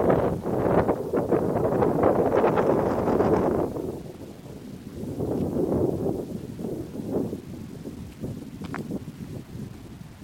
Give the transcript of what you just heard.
(no speech)